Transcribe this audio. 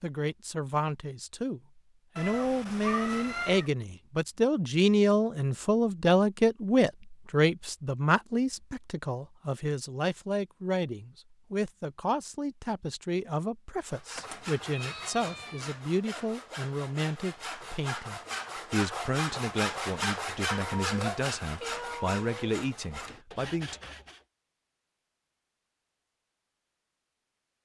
the great Cervantes, too. An old man in agony, but still genial and full of delicate wit, drapes the motley spectacle of his lifelike writings with the costly tapestry of a preface, which in itself is a beautiful and romantic painting. He is prone to neglect what nutritive mechanism he does have by irregular eating, by being